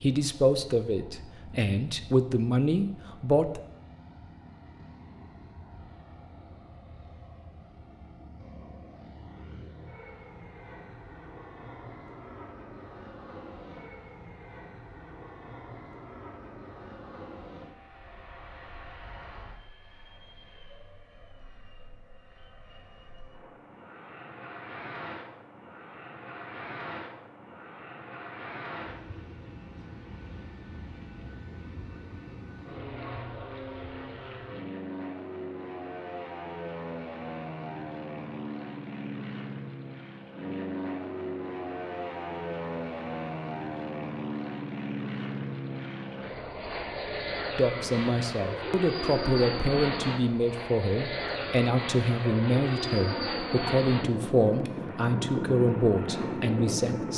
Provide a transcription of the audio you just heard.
He disposed of it, and with the money bought dogs and myself with a proper parent to be made for her, and after having married her according to form, I took her on board and we set